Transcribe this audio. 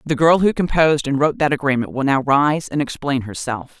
The girl who composed and wrote that agreement will now rise and explain herself.